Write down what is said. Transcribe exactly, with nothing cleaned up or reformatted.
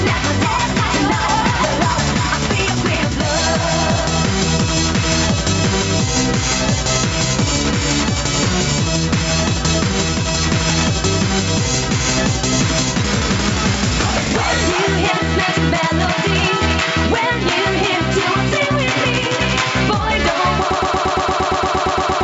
(no speech)